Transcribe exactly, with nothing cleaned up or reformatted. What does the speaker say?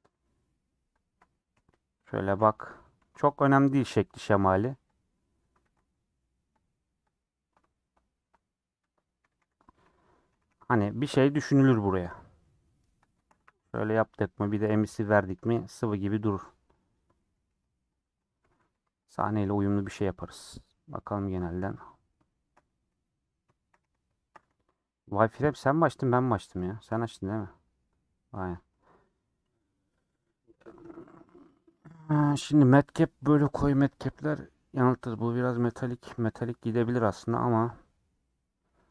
Şöyle bak. Çok önemli değil şekli şemali. Hani bir şey düşünülür buraya. Şöyle yaptık mı, bir de emisi verdik mi sıvı gibi durur. Sahneyle uyumlu bir şey yaparız. Bakalım genelden. Wi-Fi hep sen mi açtın, ben mi açtım ya? Sen açtın değil mi? Aynen. Şimdi metcap böyle koyu metcapler yanıltır. Bu biraz metalik metalik gidebilir aslında ama